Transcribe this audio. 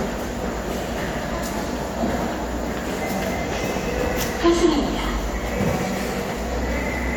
(no speech)